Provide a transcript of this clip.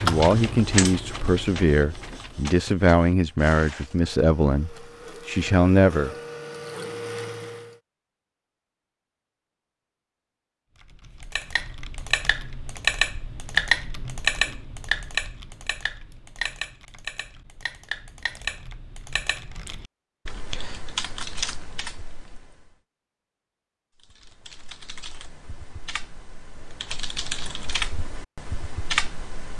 And while he continues to persevere in disavowing his marriage with Miss Evelyn, she shall never,